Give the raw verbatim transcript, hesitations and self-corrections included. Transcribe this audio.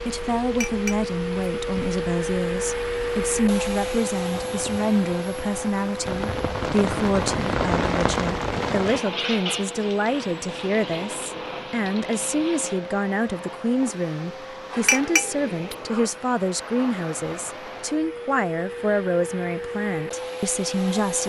It fell with a leaden weight on Isabel's ears. It seemed to represent the surrender of a personality, the authority of Richard. The little prince was delighted to hear this, and as soon as he had gone out of the queen's room, he sent his servant to his father's greenhouses to inquire for a rosemary plant, sitting just